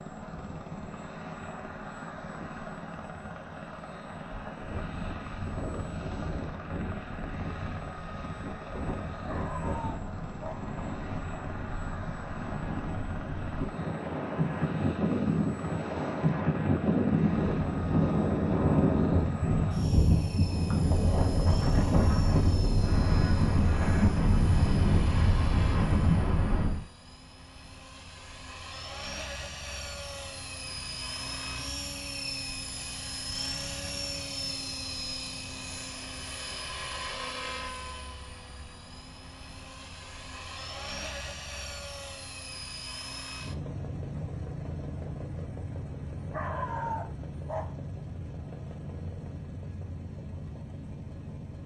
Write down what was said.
(no speech)